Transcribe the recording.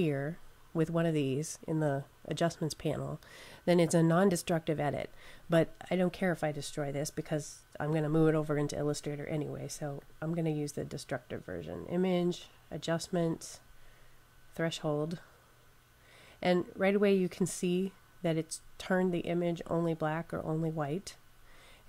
here with one of these in the adjustments panel, then it's a non-destructive edit. But I don't care if I destroy this because I'm going to move it over into Illustrator anyway, so I'm going to use the destructive version. Image, adjustments, threshold, and right away you can see that it's turned the image only black or only white.